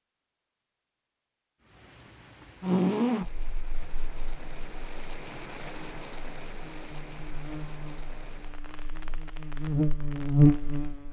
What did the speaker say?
(no speech)